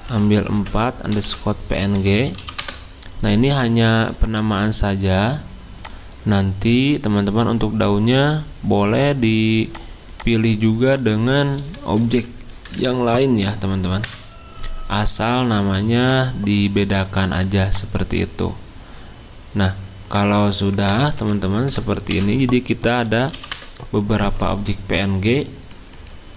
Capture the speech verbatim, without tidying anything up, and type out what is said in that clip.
ambil empat underscore png. Nah, ini hanya penamaan saja. Nanti teman-teman untuk daunnya boleh dipilih juga dengan objek yang lain ya teman-teman, asal namanya dibedakan aja seperti itu. Nah, kalau sudah teman-teman seperti ini, jadi kita ada beberapa objek P N G.